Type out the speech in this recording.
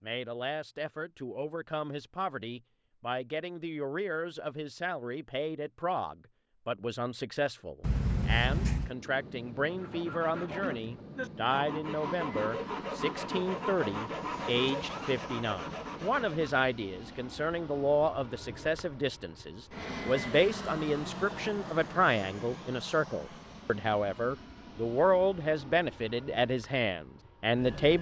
made a last effort to overcome his poverty by getting the arrears of his salary paid at Prague, but was unsuccessful, and, contracting brain fever on the journey, died in November 1630, aged 59. One of his ideas concerning the law of the successive distances was based on the inscription of a triangle in a circle. However, the world has benefited at his hands, and the table